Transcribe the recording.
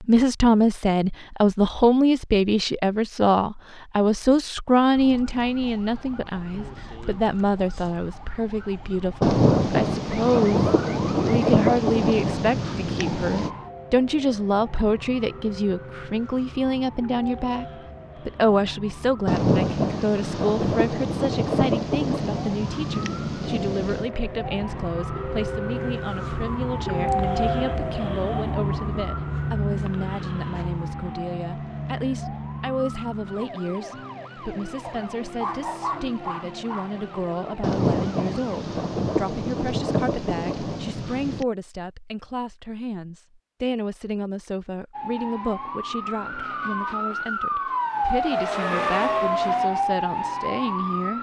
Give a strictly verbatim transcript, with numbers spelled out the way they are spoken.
Missus Thomas said I was the homeliest baby she ever saw. I was so scrawny and tiny and nothing but eyes, but that mother thought I was perfectly beautiful. I suppose we could hardly be expected to keep her. Don't you just love poetry that gives you a crinkly feeling up and down your back? But oh, I shall be so glad when I can go to school, for I've heard such exciting things about the new teacher. She deliberately picked up Anne's clothes, placed them neatly on a prim little chair, and then taking up the candle, went over to the bed. I've always imagined that my name was Cordelia. At least, I always have of late years. But Missus Spencer said distinctly that she wanted a girl about eleven years old. Dropping her precious carpet bag, she sprang forward a step and clasped her hands. Diana was sitting on the sofa, reading a book which she dropped when the callers entered. Pity to send her back when she's so set on staying here.